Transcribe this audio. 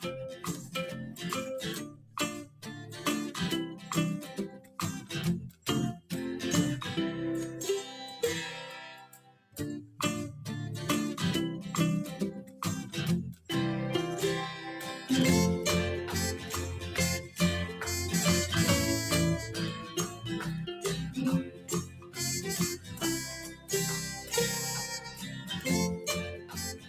(no speech)